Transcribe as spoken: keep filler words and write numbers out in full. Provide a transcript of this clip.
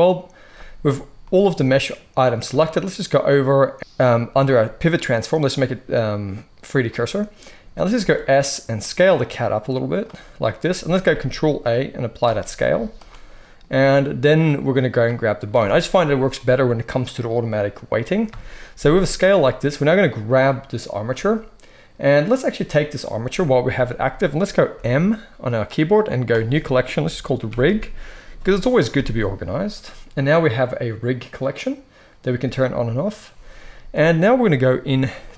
Well, with all of the mesh items selected, let's just go over um, under a pivot transform. Let's make it um, three D cursor. And let's just go S and scale the cat up a little bit like this. And let's go Control A and apply that scale. And then we're going to go and grab the bone. I just find it works better when it comes to the automatic weighting. So with a scale like this, we're now going to grab this armature. And let's actually take this armature while we have it active. And let's go M on our keyboard and go New Collection. Let's just call it Rig, because it's always good to be organized. And now we have a rig collection that we can turn on and off. And now we're going to go in